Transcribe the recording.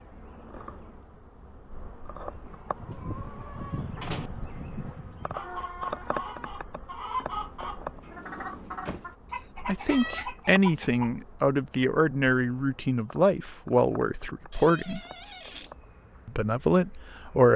I think anything out of the ordinary routine of life well worth reporting. Benevolent, or